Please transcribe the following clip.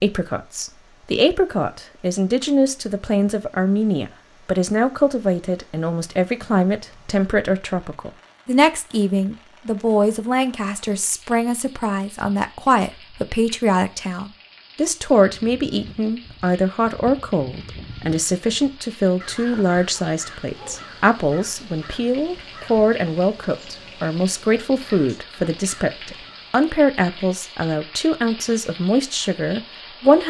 Apricots. The apricot is indigenous to the plains of Armenia, but is now cultivated in almost every climate, temperate or tropical. The next evening, the boys of Lancaster sprang a surprise on that quiet but patriotic town. This torte may be eaten either hot or cold, and is sufficient to fill 2 large-sized plates. Apples, when peeled, cored and well cooked, are a most grateful food for the dyspeptic. Unpared apples allow 2 ounces of moist sugar, 1/2